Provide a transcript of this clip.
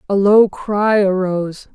A low cry arose.